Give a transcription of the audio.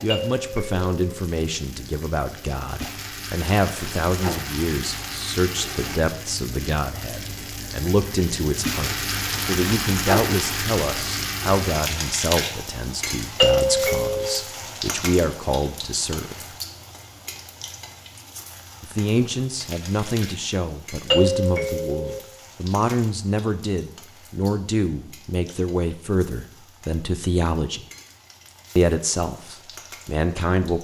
You have much profound information to give about God, and have for thousands of years searched the depths of the Godhead and looked into its heart, so that you can doubtless tell us how God himself attends to God's cause, which we are called to serve. If the ancients had nothing to show but wisdom of the world, the moderns never did, nor do, make their way further than to theology. Yet itself, mankind will